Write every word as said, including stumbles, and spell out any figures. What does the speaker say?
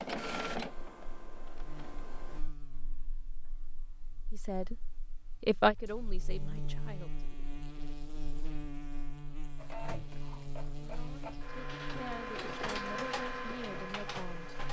He said, "If I could only save my child." Take care that it shall never get near the mill pond.